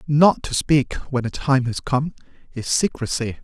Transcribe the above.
not to speak when the time has come is secrecy.